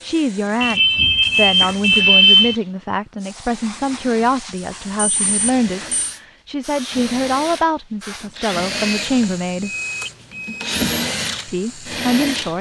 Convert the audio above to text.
She's your aunt." Then, on Winterbourne's admitting the fact and expressing some curiosity as to how she had learned it, she said she had heard all about Mrs. Costello from the chambermaid. See? And in short,